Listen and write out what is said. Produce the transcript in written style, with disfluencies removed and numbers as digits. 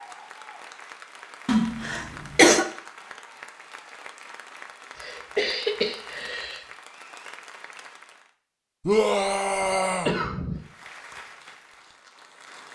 (no speech)